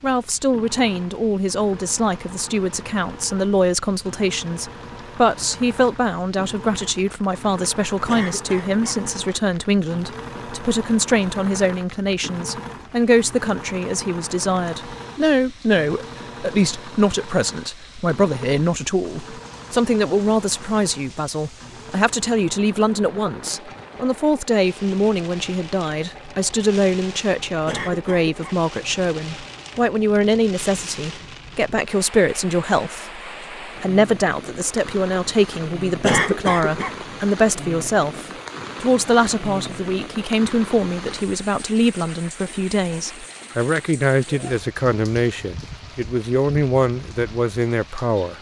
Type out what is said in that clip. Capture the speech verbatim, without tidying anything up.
Ralph still retained all his old dislike of the steward's accounts and the lawyer's consultations, but he felt bound, out of gratitude for my father's special kindness to him since his return to England, to put a constraint on his own inclinations, and go to the country as he was desired. No, no, at least not at present. My brother here, not at all. Something that will rather surprise you, Basil. I have to tell you to leave London at once. On the fourth day from the morning when she had died, I stood alone in the churchyard by the grave of Margaret Sherwin. Right when you are in any necessity, get back your spirits and your health. And never doubt that the step you are now taking will be the best for Clara, and the best for yourself. Towards the latter part of the week, he came to inform me that he was about to leave London for a few days. I recognised it as a condemnation. It was the only one that was in their power.